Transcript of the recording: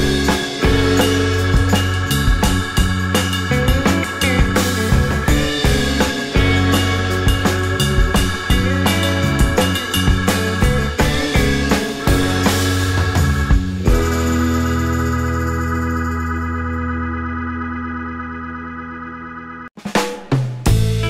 (no speech)